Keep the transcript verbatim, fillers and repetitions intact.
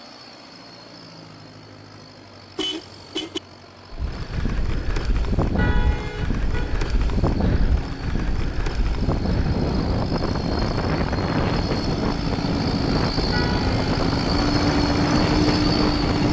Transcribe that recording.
(no speech)